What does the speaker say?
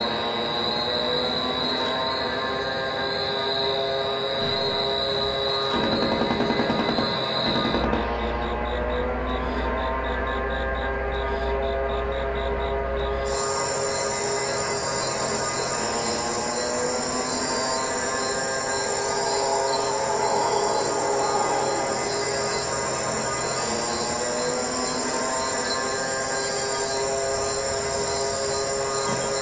(no speech)